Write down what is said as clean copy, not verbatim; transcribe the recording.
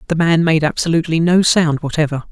The man made absolutely no sound whatever.